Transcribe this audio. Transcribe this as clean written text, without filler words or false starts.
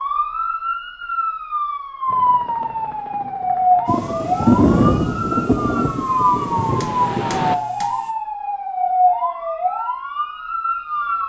(no speech)